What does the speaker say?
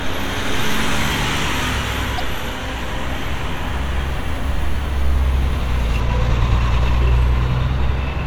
(no speech)